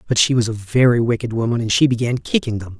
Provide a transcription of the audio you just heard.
But she was a very wicked woman, and she began kicking them.